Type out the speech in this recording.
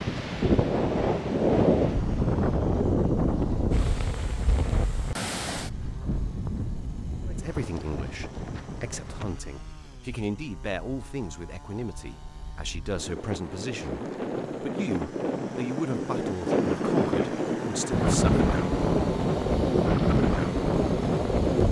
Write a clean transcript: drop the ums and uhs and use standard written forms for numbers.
It's everything English, except hunting. She can indeed bear all things with equanimity, as she does her present position. But you, though you would have battled and have conquered, would still suffer now.